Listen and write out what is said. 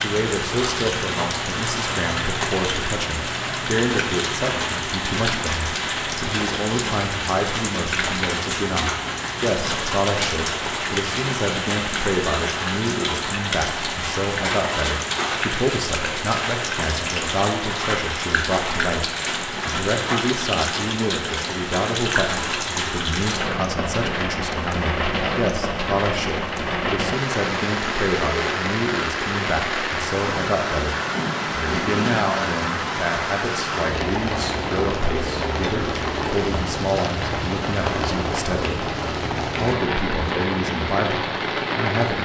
Create a short script that helps businesses cram before profession, fearing that the excitement will be too much for him. But he was only trying to hide his emotion and notices did not. Yes, I saw that shirt, but as soon as I began to pray about it, I knew it was coming back, and so I got better. He told us of it, not recognizing what a valuable treasure she had brought to light. And directly we saw it, we knew it was the redoubtable Button who had been used to causing such interest in our name. Yes, I saw that shirt, but as soon as I began to pray about it, I knew it was coming back, and so I got better. We begin now, then, bad habits like weeds, grow apace. Peter, folding his small arms and looking up at his uncle steadily. All good people have enemies in the Bible. I haven't